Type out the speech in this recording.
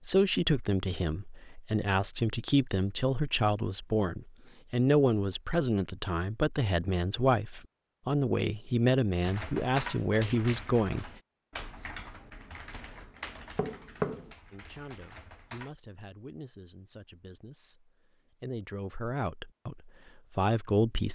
So she took them to him, and asked him to keep them till her child was born, and no one was present at the time but the headman's wife. On the way he met a man who asked him where he was going. Chando, you must have had witnesses in such a business. And they drove her out. 5 gold pieces.